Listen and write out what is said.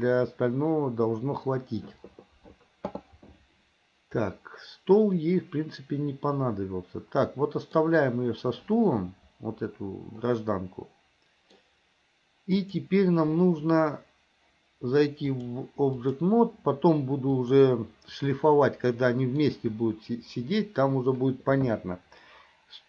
Для остального должно хватить. Так, стол ей в принципе не понадобился. Так, вот оставляем ее со стулом, вот эту гражданку. И теперь нам нужно зайти в Object Mode, потом буду уже шлифовать, когда они вместе будут сидеть, там уже будет понятно.